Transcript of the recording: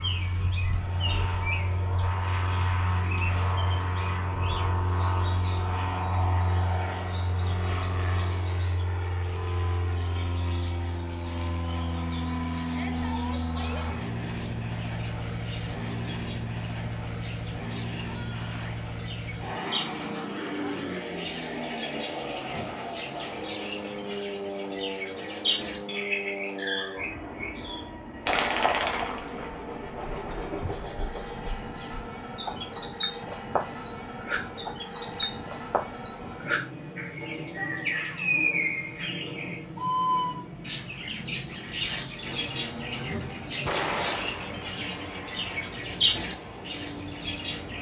(no speech)